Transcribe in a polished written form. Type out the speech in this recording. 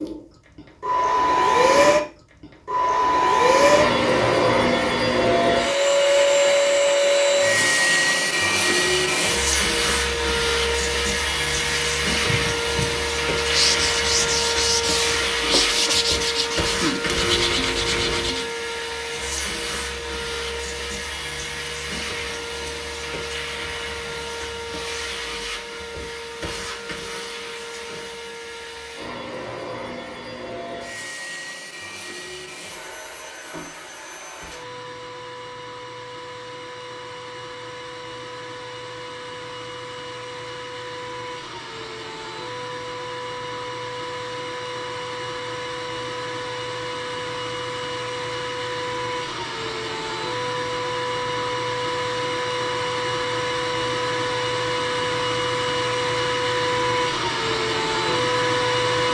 (no speech)